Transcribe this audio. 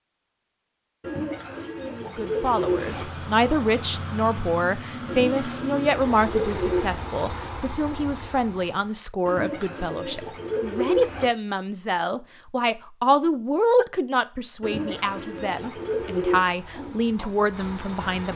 Good followers, neither rich nor poor, famous nor yet remarkably successful, with whom he was friendly on the score of good fellowship. Ready them, ma'amselle? Why, all the world could not persuade me out of them. And I leaned toward them from behind the